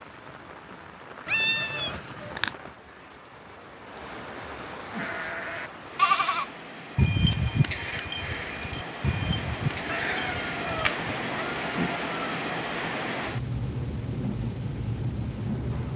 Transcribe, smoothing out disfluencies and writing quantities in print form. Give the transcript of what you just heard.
(no speech)